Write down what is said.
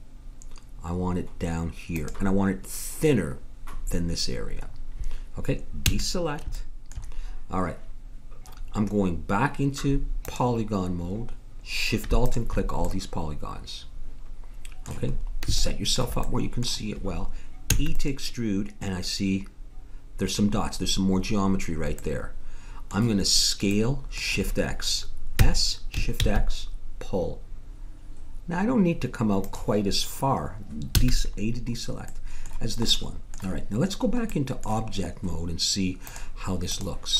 I want it down here, and I want it thinner than this area. Okay, deselect. All right, I'm going back into polygon mode. Shift Alt and click all these polygons. Okay, set yourself up where you can see it well. E to extrude, and I see there's some dots. There's some more geometry right there. I'm going to scale, Shift X, S, Shift X, pull. Now I don't need to come out quite as far, A to deselect, as this one. All right, now let's go back into object mode and see how this looks.